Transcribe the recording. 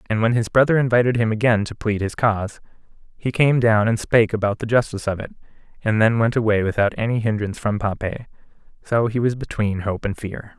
And when his brother invited him again to plead his cause, he came down and spake about the justice of it, and then went away without any hindrance from Pompey. So he was between hope and fear.